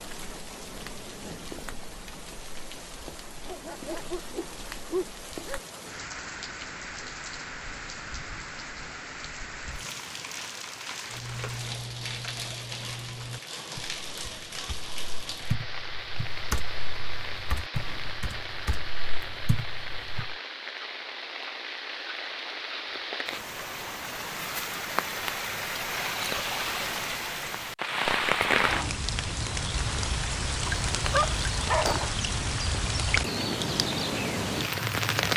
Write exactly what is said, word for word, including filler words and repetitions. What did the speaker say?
(no speech)